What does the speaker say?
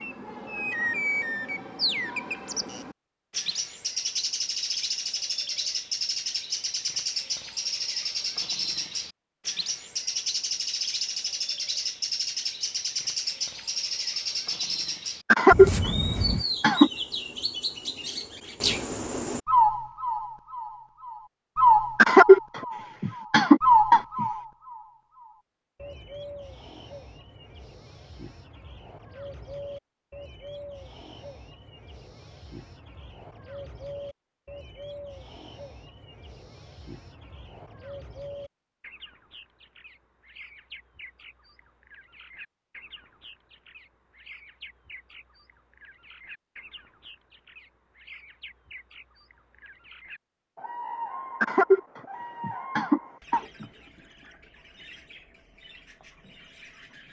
(no speech)